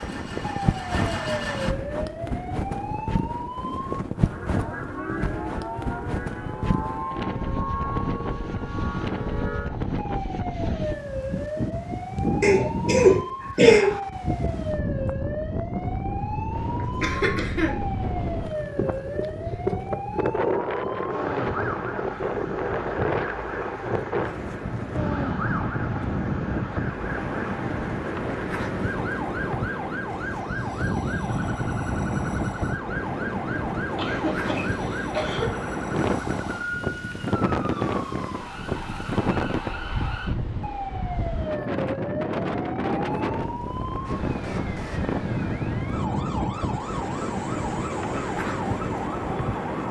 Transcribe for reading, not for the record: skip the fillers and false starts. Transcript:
(no speech)